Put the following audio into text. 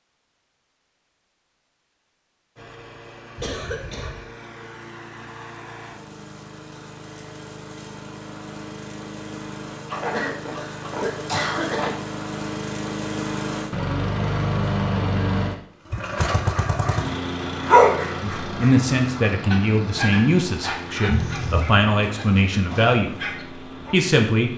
in the sense that it can yield the same uses, should a final explanation of value. Is simply